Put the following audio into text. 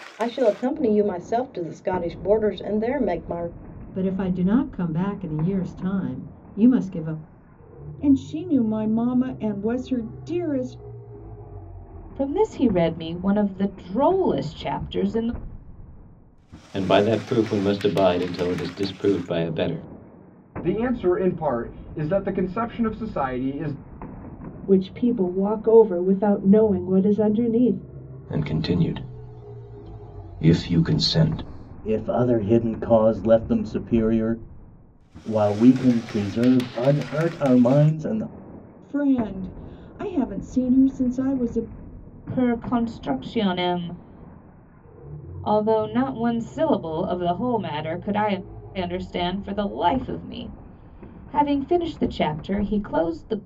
I shall accompany you myself to the Scottish borders, and there make my... But if I do not come back in a year's time, you must give up. And she knew my mamma and was her dearest. From this he read me one of the drollest chapters in the... And by that proof we must abide until it is disproved by a better. The answer, in part, is that the conception of society is... which people walk over without knowing what is underneath. And continued, if you consent. If other hidden cause left them superior, while we can preserve unhurt our minds and... Friend, I haven't seen her since I was a... Per constructionem. Although not one syllable of the whole matter could I understand for the life of me. Having finished the chapter, he closed the